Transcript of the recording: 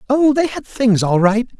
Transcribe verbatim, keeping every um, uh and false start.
Oh, they had things all right.